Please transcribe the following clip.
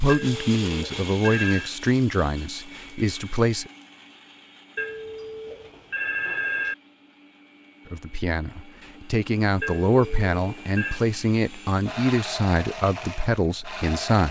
potent means of avoiding extreme dryness is to place of the piano, taking out the lower panel and placing it on either side of the pedals inside.